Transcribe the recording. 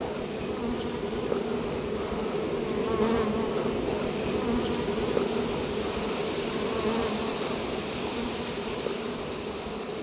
(no speech)